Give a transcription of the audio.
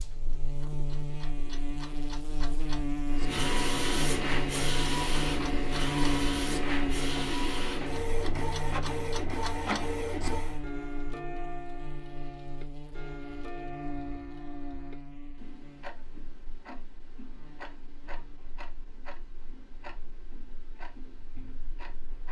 (no speech)